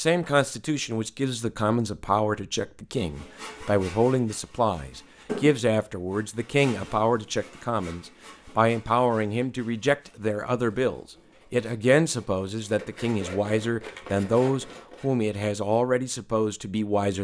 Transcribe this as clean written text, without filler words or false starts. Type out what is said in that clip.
Same constitution which gives the commons a power to check the king by withholding the supplies, gives afterwards the king a power to check the commons by empowering him to reject their other bills. It again supposes that the king is wiser than those whom it has already supposed to be wiser